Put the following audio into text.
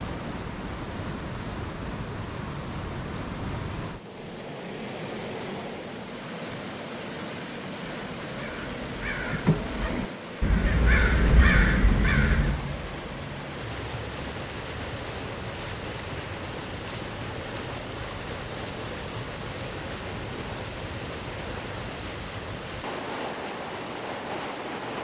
(no speech)